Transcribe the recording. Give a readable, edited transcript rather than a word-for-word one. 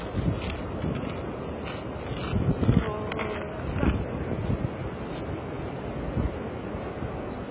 (no speech)